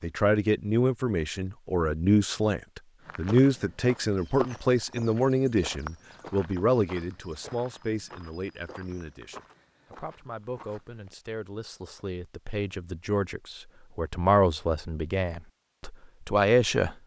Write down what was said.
They try to get new information or a new slant. The news that takes an important place in the morning edition will be relegated to a small space in the late afternoon edition. I propped my book open and stared listlessly at the page of the Georgics, where tomorrow's lesson began. To Ayesha,